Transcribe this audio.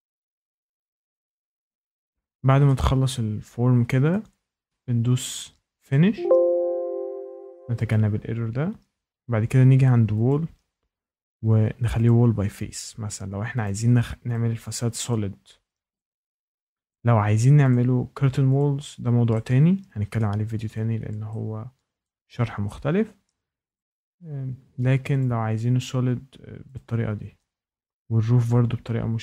بعد ما تخلص الفورم كده بندوس finish نتجنب الايرور ده. بعد كده نيجي عند wall ونخليه wall by face. مثلا لو احنا عايزين نعمل الفساد solid، لو عايزين نعمله curtain walls ده موضوع تاني هنتكلم عليه في فيديو تاني لان هو شرح مختلف. لكن لو عايزينه solid بالطريقة دي، والروف برضو بطريقة